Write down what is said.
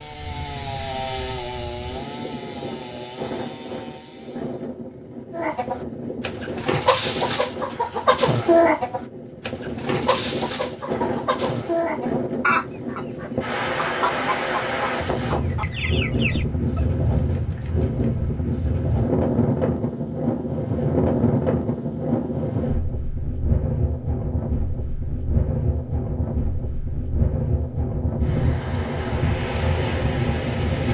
(no speech)